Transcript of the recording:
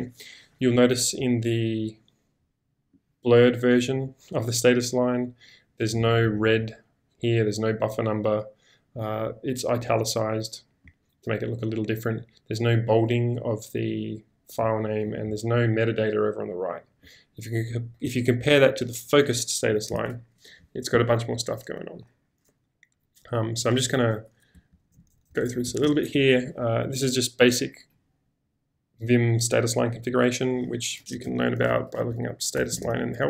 You'll notice in the blurred version of the status line, there's no red here, there's no buffer number. It's italicized to make it look a little different. There's no bolding of the file name, and there's no metadata over on the right. If you compare that to the focused status line, it's got a bunch more stuff going on. So I'm just going to go through this a little bit here. This is just basic Vim status line configuration, which you can learn about by looking up status line in the help.